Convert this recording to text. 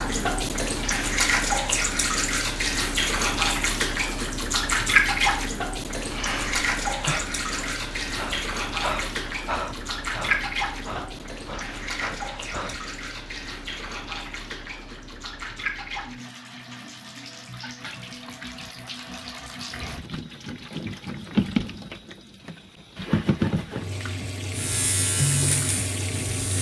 (no speech)